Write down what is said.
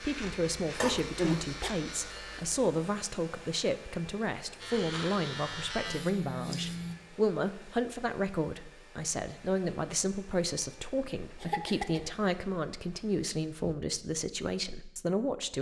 Peeping through a small fissure between two plates, I saw the vast hulk of the ship come to rest full on the line of our prospective ring barrage. "Wilma, hunt for that record," I said, knowing that by the simple process of talking, I could keep the entire command continuously informed as to the situation. So then I watched